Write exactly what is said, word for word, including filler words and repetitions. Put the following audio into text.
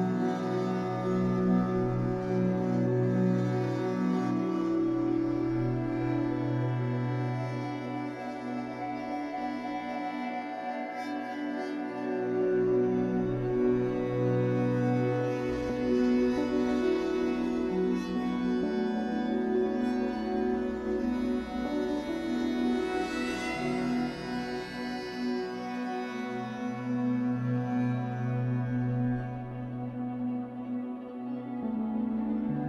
(no speech)